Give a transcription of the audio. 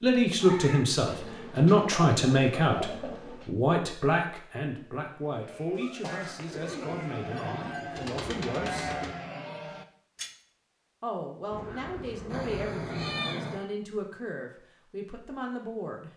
Let each look to himself and not try to make out. White, black, and black, white. For each of us is as God made him, and often worse. Oh, well, nowadays nearly everything is done into a curve. We put them on the board.